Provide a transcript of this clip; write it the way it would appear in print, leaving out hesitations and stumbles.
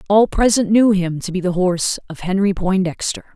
All present knew him to be the horse of Henry Poindexter.